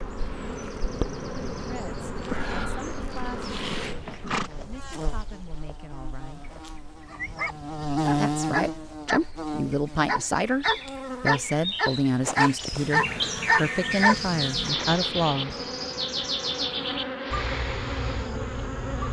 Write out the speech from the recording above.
That's right. You little pint of cider, Bill said, holding out his arms to Peter. Perfect and entire, without a flaw.